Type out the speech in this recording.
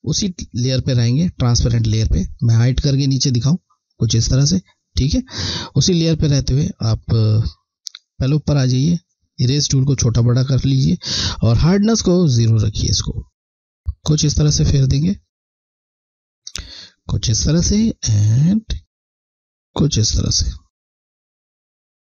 उसी लेयर पे रहेंगे, ट्रांसपेरेंट लेयर पे। मैं हाइड करके नीचे दिखाऊं कुछ इस तरह से, ठीक है। उसी लेयर पे रहते हुए आप पहले ऊपर आ जाइए, इरेज टूल को छोटा बड़ा कर लीजिए और हार्डनेस को 0 रखिए। इसको कुछ इस तरह से फेर देंगे, कुछ इस तरह से एंड कुछ इस तरह से।